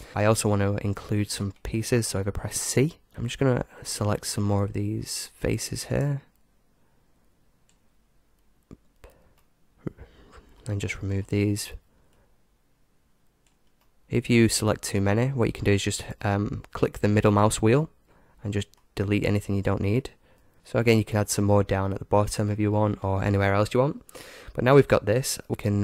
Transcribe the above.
I also want to include some pieces, so if I press C, I'm just going to select some more of these faces here and just remove these. If you select too many, what you can do is just click the middle mouse wheel and just delete anything you don't need. So again, you can add some more down at the bottom if you want, or anywhere else you want. But now we've got this, we can